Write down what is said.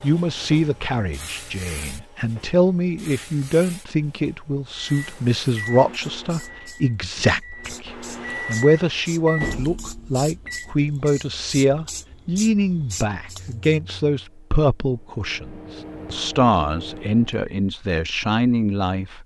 You must see the carriage, Jane, and tell me if you don't think it will suit Mrs. Rochester exactly, and whether she won't look like Queen Boadicea leaning back against those purple cushions. Stars enter into their shining life